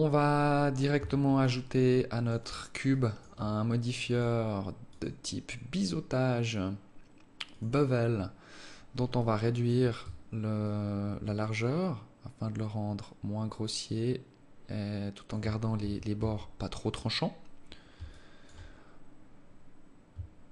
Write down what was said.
On va directement ajouter à notre cube un modifieur de type biseautage bevel dont on va réduire la largeur afin de le rendre moins grossier tout en gardant les bords pas trop tranchants.